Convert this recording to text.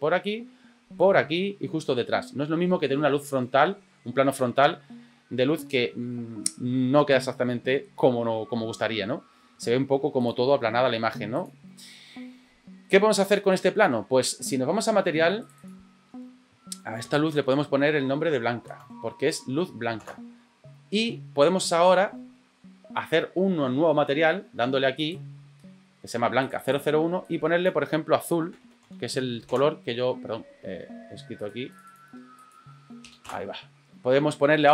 por aquí y justo detrás. No es lo mismo que tener una luz frontal, un plano frontal de luz que no queda exactamente como gustaría, ¿no? Se ve un poco como todo aplanada la imagen, ¿no? ¿Qué podemos hacer con este plano? Pues si nos vamos a material, a esta luz le podemos poner el nombre de blanca, porque es luz blanca. Y podemos ahora hacer un nuevo material, dándole aquí, que se llama blanca 001, y ponerle, por ejemplo, azul, que es el color que yo, perdón, he escrito aquí. Ahí va. Podemos ponerle